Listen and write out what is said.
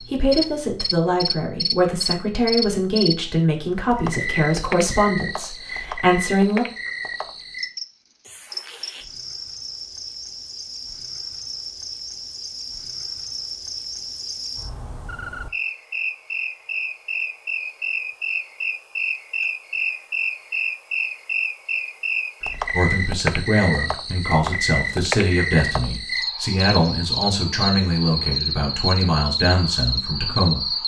He paid a visit to the library, where the secretary was engaged in making copies of Kara's correspondence, answering Northern Pacific Railroad and calls itself the City of Destiny. Seattle is also charmingly located about 20 miles down the sound from Tacoma.